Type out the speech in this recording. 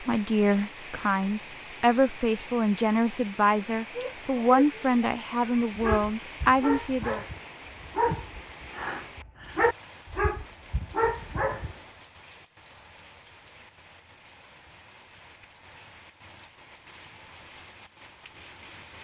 My dear, kind, ever-faithful and generous advisor, the one friend I have in the world, Ivan Fyodorov.